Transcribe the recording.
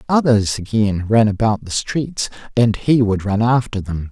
Others again ran about the streets, and he would run after them.